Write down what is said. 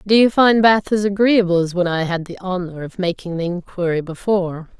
Do you find Bath as agreeable as when I had the honour of making the inquiry before?